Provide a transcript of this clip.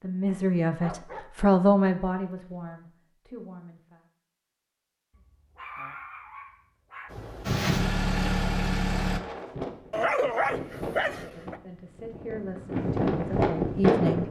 the misery of it, for although my body was warm, too warm in fact. Than to sit here listening to it for the whole evening.